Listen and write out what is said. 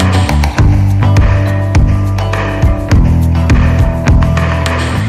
(no speech)